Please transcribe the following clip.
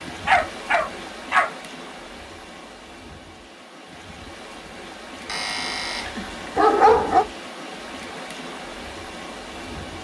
(no speech)